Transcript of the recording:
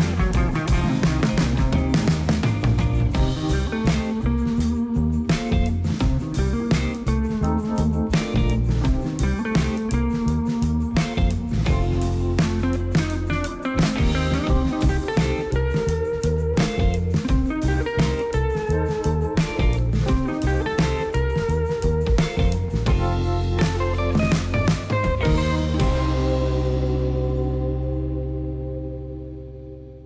(no speech)